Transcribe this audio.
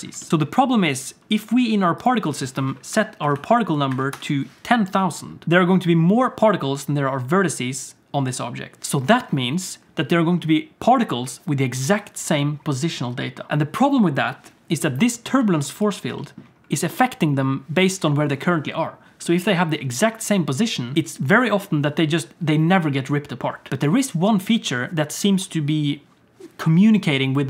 So the problem is, if we in our particle system set our particle number to 10,000, there are going to be more particles than there are vertices on this object. So that means that there are going to be particles with the exact same positional data. And the problem with that is that this turbulence force field is affecting them based on where they currently are. So if they have the exact same position, it's very often that they never get ripped apart. But there is one feature that seems to be communicating with